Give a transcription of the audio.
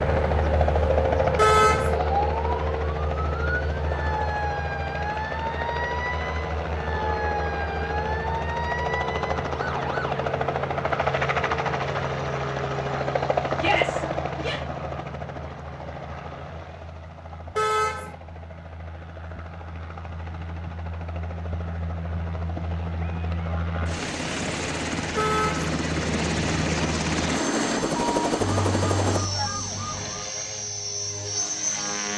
(no speech)